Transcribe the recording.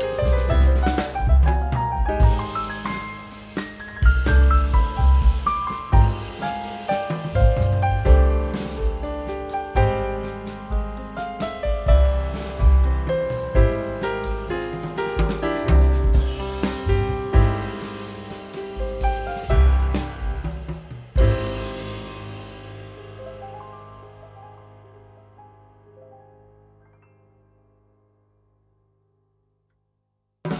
(no speech)